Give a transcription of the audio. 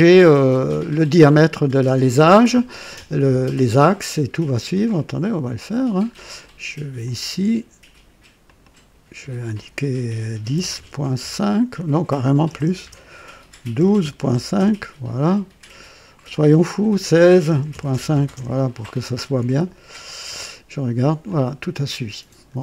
J'ai le diamètre de l'alésage, les axes et tout va suivre. Attendez, on va le faire. Hein. Je vais ici, je vais indiquer 10.5, non carrément plus, 12.5, voilà. Soyons fous, 16.5, voilà, pour que ça soit bien. Je regarde, voilà, tout a suivi.